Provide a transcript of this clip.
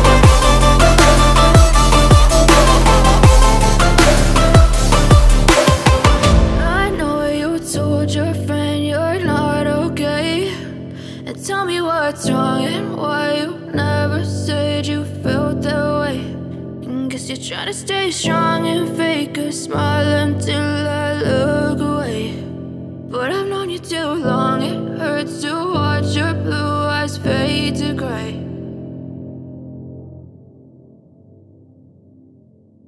Tell me what's wrong and why you never said you felt that way. And guess you're trying to stay strong and fake a smile until I look away. But I've known you too long, it hurts to watch your blue eyes fade to gray.